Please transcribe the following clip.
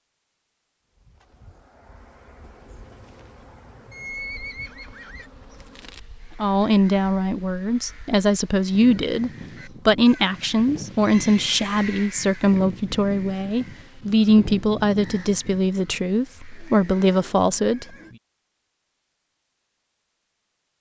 all in downright words, as I suppose you did, but in actions or in some shabby circumlocutory way, leading people either to disbelieve the truth or believe a falsehood.